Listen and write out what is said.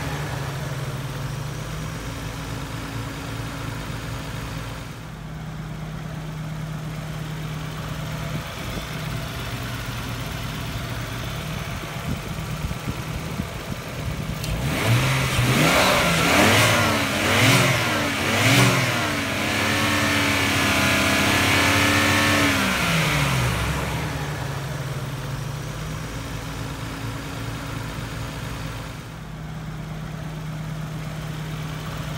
(no speech)